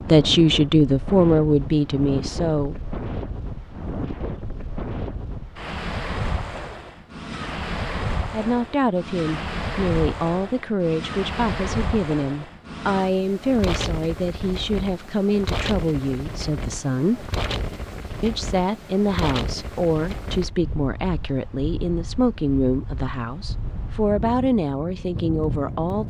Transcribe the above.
that you should do the former would be to me so. Had knocked out of him nearly all the courage which Bacchus had given him. I am very sorry that he should have come in to trouble you, said the son. Courage sat in the house, or, to speak more accurately, in the smoking room of the house, for about an hour, thinking over all